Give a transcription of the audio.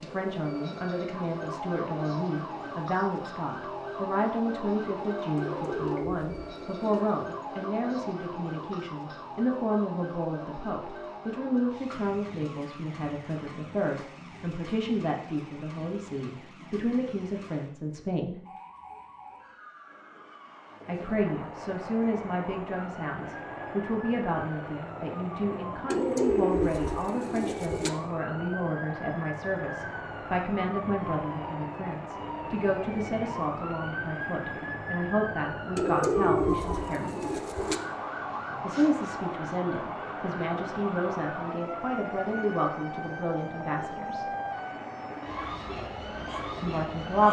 The French army, under the command of Stuart de Rosny, a valiant Scot, arrived on the 25th of June, 1501, before Rome, and there received a communication in the form of a bull of the Pope, which removed the crown of Naples from the head of Frederick III, and partitioned that fief of the Holy See between the kings of France and Spain. I pray you, so soon as my big drum sounds, which will be about nothing, that you do incontinently hold ready all the French gentlemen who are under your orders at my service, by command of my brother the King of France, to go to the said assault along with my foot, and I hope that, with God's help, we shall carry it. As soon as the speech was ended, His Majesty rose up and gave quite a brotherly welcome to the brilliant ambassadors. Embarking